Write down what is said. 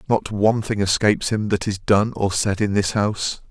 Not one thing escapes him that is done or said in this house.